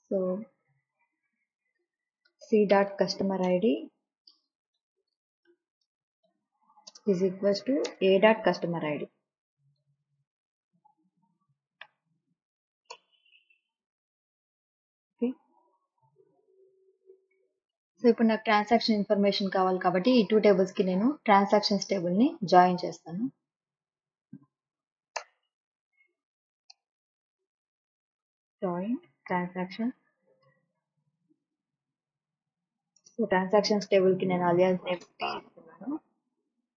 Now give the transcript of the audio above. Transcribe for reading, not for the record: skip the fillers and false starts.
So c.customer ID is equals to a.customer ID. Okay. So ఇప్పుడు నాకు transaction information కావాలి కాబట్టి ఈ 2 tables కి నేను ట్రాన్సాక్షన్స్ టేబుల్ ని జాయిన్ చేస్తాను. Join transaction. So transactions table కి నేను alias name తీసుకున్నాను.